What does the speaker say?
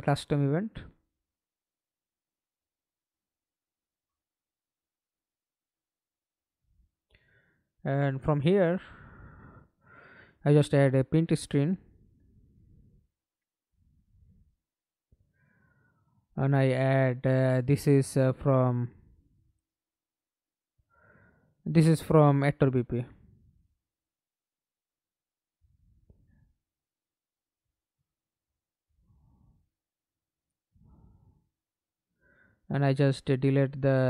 custom event. And from here I just add a print string, and I add this is from actor BP. And I just delete the